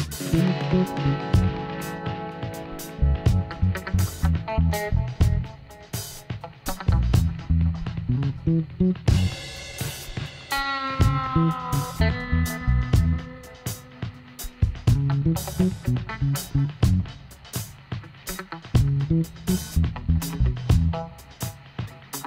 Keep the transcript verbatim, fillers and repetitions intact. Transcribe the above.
(no speech)